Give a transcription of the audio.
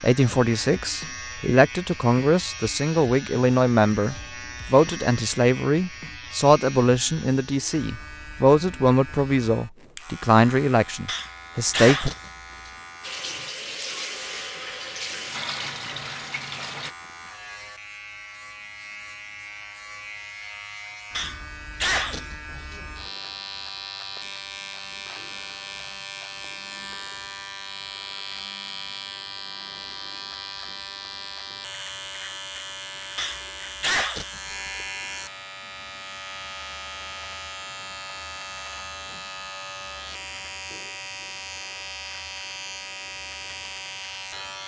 1846, elected to Congress, the single Whig Illinois member, voted anti-slavery, sought abolition in the D.C., voted Wilmot Proviso, declined re-election. His state